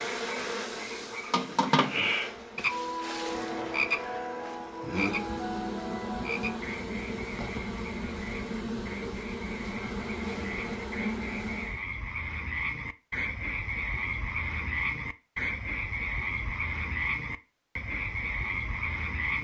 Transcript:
(no speech)